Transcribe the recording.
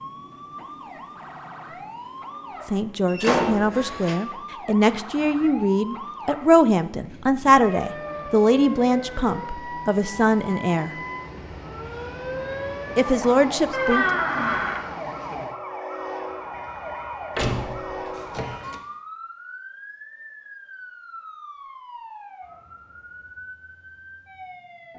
St. George's, Hanover Square, and next year you read at Roehampton on Saturday, the Lady Blanche Pump of a son and heir. If his lordship's boot